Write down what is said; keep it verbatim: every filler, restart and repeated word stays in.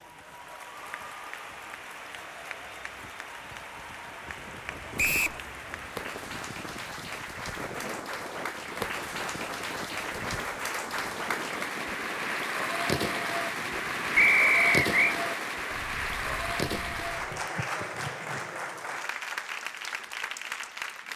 (no speech)